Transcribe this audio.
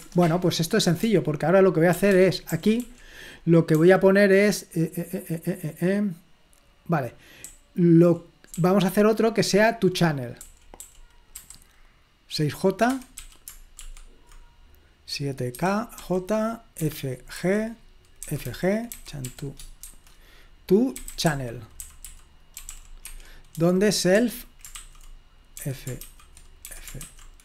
Bueno, pues esto es sencillo, porque ahora lo que voy a hacer es, aquí, lo que voy a poner es... vale, vamos a hacer otro que sea to channel. 6J, 7KJ, FG, to channel. Donde self,